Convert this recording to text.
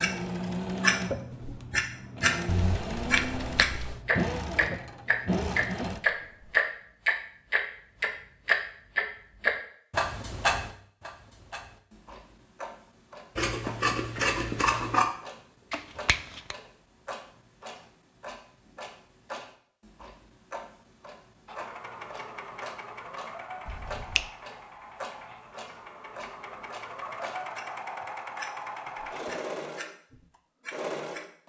(no speech)